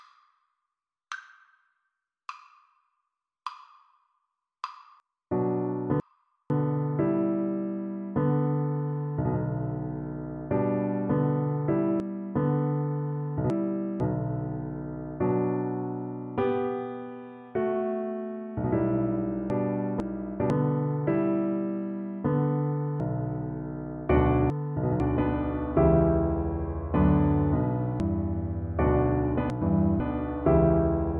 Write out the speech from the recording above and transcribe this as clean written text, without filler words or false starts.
(no speech)